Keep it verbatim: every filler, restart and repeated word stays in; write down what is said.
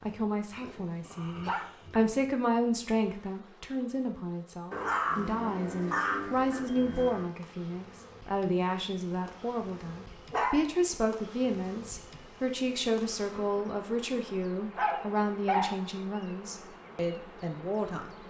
I kill myself when I see you. I'm sick of my own strength that turns in upon itself, and dies, and rises newborn like a phoenix, out of the ashes of that horrible death." Beatrice spoke with vehemence. Her cheeks showed a circle of richer hue around the unchanging rose. Bread and water.